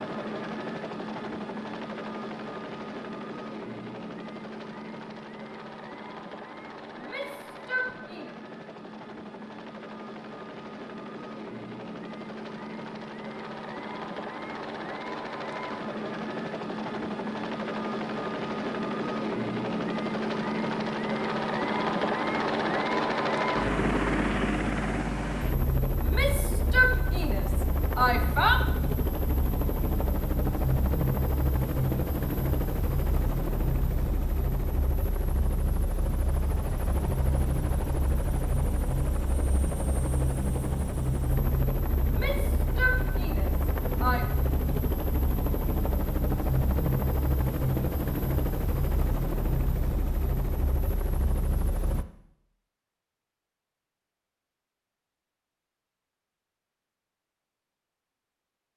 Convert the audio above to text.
I found Mr. Penis.